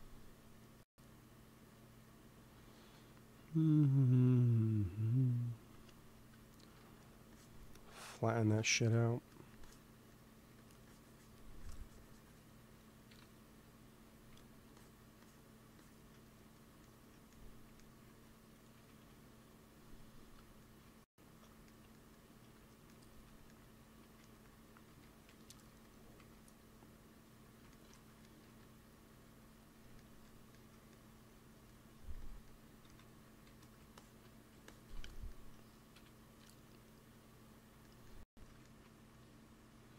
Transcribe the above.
Flatten that shit out.